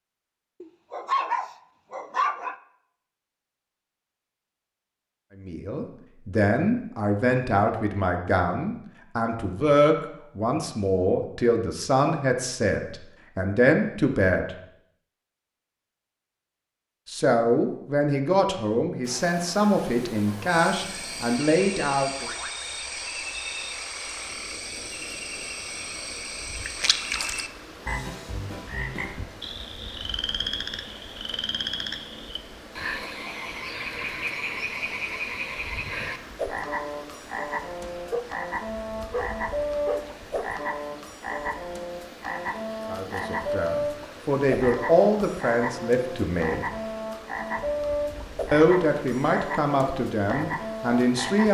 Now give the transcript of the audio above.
A meal. Then I went out with my gun and to work once more till the sun had set, and then to bed. So, when he got home, he sent some of it in cash and laid out. For they were all the friends left to me. Oh, that we might come up to them, and in 3